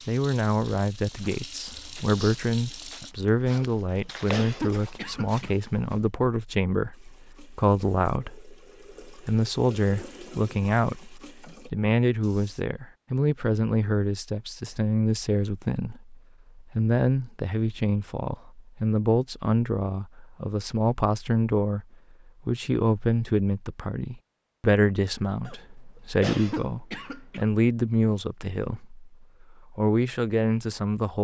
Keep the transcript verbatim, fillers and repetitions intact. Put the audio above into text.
They were now arrived at the gates, where Bertrand, observing the light glimmer through a small casement of the portal chamber, called aloud, and the soldier, looking out, demanded who was there. Emily presently heard his steps descending the stairs within, and then the heavy chain fall, and the bolts undraw of a small postern door, which he opened to admit the party. "Better dismount," said Ugo, "and lead the mules up the hill, or we shall get into some of the holes